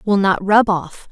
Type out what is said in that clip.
will not rub off.